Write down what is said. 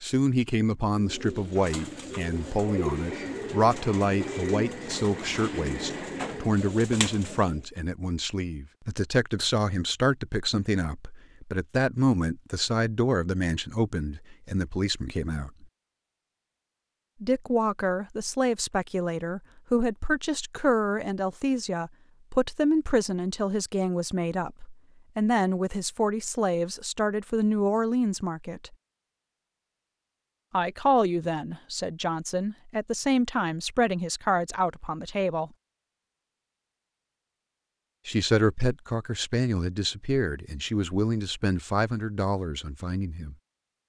Soon he came upon the strip of white, and, pulling on it, brought to light a white silk shirtwaist, torn to ribbons in front and at one sleeve. The detective saw him start to pick something up, but at that moment the side door of the mansion opened, and the policeman came out. Dick Walker, the slave speculator, who had purchased Kerr and Althea, put them in prison until his gang was made up, and then, with his 40 slaves, started for the New Orleans market. "I call you, then," said Johnson, at the same time spreading his cards out upon the table. She said her pet Cocker Spaniel had disappeared, and she was willing to spend $500 on finding him.